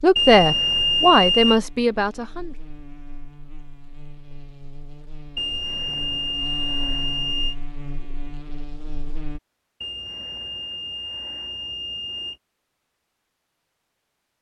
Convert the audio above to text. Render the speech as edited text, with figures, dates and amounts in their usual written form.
Look there. Why, they must be about 100.